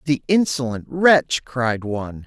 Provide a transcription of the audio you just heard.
"The insolent wretch!" cried one.